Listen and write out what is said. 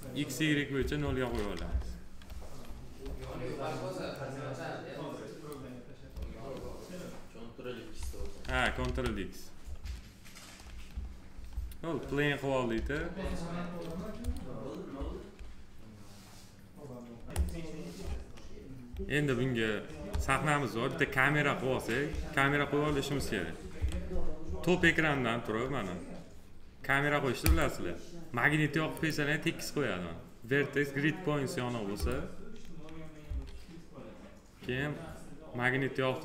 x, y üldse 0-ga qo'yamiz. Ha, Ctrl X. Ol, plane qilib oldik-da. Endi bunga sahnamiz bor, bitta kamera qo'yib olsak, kamera qo'yib olishimiz kerak. Top ekrandan turib, mana kamera qo'yishni bilasizlar. Magnit yoqib qo'ysalar tekis qo'yadi. Vertex grid points yoniq bo'lsa, keyin magnit yoqib